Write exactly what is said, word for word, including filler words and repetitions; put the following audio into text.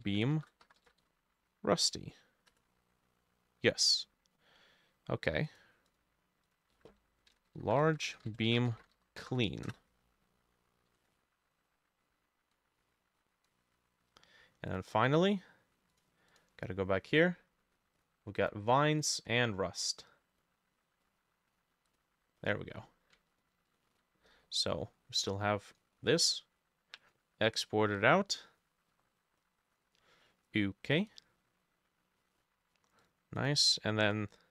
Beam. Rusty. Yes. Okay. Large beam clean. And finally, gotta go back here. We've got vines and rust. There we go. So, we still have this. Export it out. Okay. Nice. And then